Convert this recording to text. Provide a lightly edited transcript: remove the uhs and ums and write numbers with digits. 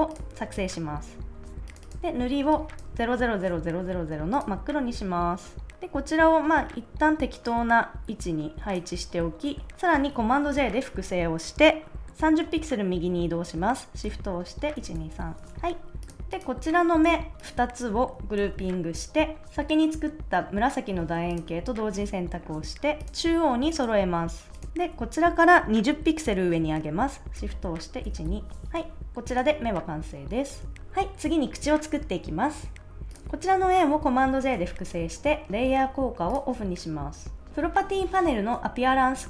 を作成します。で塗りを000000の真っ黒にします。でこちらを一旦適当な位置に配置しておき、さらにコマンド J で複製をして30ピクセル右に移動します。シフトを押して123。はい。でこちらの目2つをグルーピングして、先に作った紫の楕円形と同時に選択をして中央に揃えます。でこちらから20ピクセル上に上げます。シフトを押して12。はい。こちらで目は完成です。はい。次に口を作っていきます。こちらの円をコマンド J で複製してレイヤー効果をオフにします。プロパティパネルのアピアランス